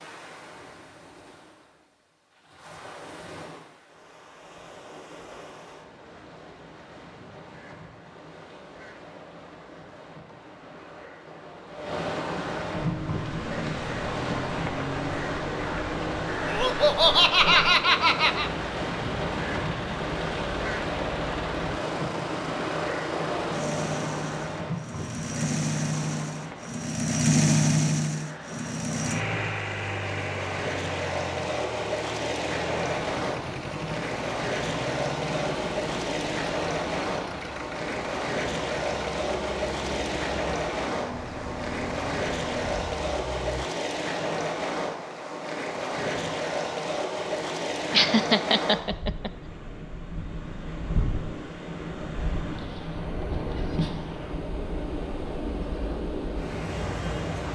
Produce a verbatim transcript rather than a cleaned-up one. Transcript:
(no speech)